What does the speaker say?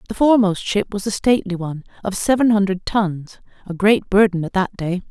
The foremost ship was a stately one, of 700 tons, a great burden at that day.